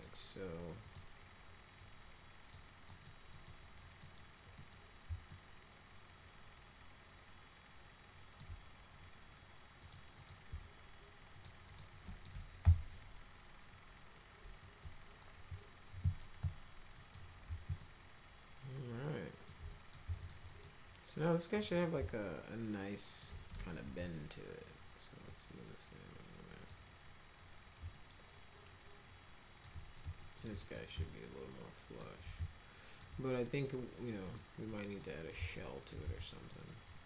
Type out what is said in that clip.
like so. So now this guy should have like a nice kind of bend to it. So let's move this in. This guy should be a little more flush. But I think, you know, we might need to add a shell to it or something.